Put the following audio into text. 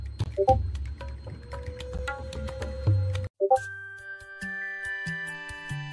(no speech)